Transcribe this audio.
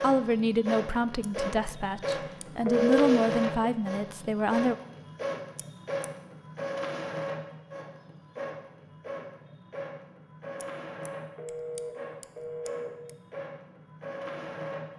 Oliver needed no prompting to dispatch, and in little more than 5 minutes they were on their...